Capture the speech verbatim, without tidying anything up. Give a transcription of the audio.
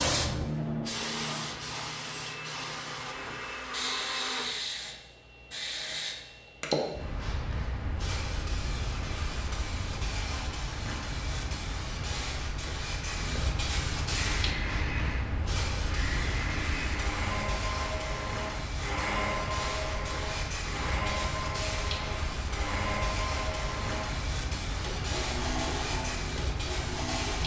(no speech)